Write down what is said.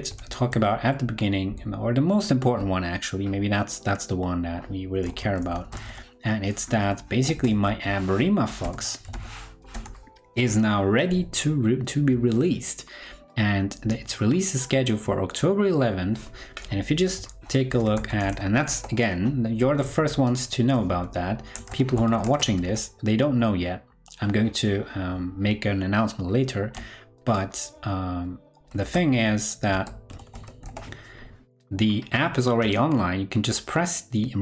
talk about at the beginning, or the most important one actually, maybe that's the one that we really care about, and it's that basically my app RimaFox is now ready to be released, and its release is scheduled for October 11th. And if you just take a look at, and that's, again, you're the first ones to know about that. People who are not watching this, they don't know yet. I'm going to make an announcement later, but the thing is that the app is already online. You can just press the